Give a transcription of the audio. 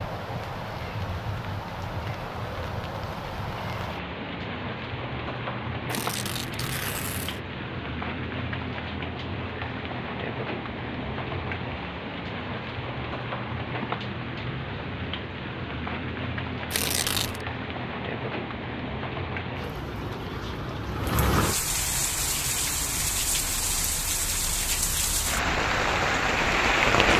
(no speech)